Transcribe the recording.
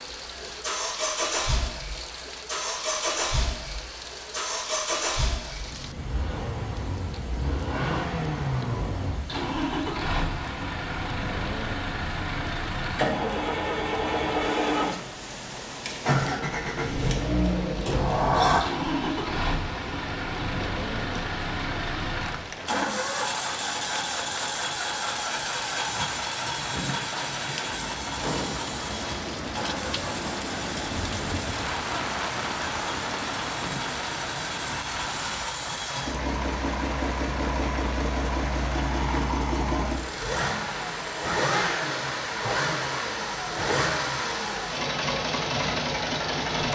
(no speech)